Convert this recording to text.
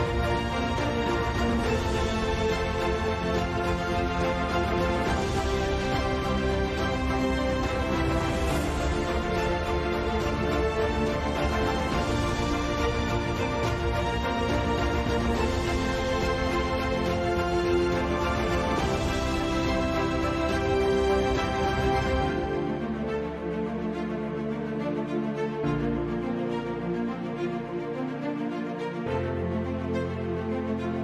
(no speech)